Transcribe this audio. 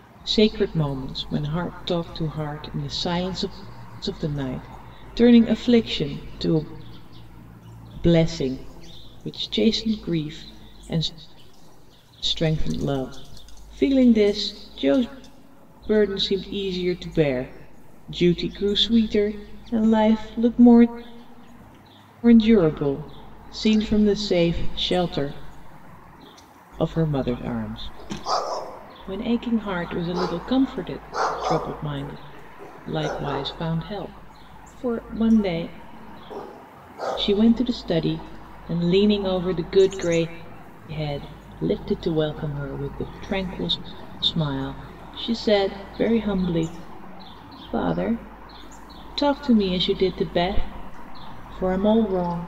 Sacred moments when heart talked to heart in the silence of the night, turning affliction to a blessing which chastened grief and strengthened love. Feeling this, Joe's burden seemed easier to bear, duty grew sweeter, and life looked more endurable, seen from the safe shelter of her mother's arms. When aching heart was a little comforted, troubled mind likewise found help. For one day she went to the study, and leaning over the good grey head, lifted to welcome her with a tranquil smile, she said very humbly, "Father, talk to me as you did to Beth, for I'm all wrong.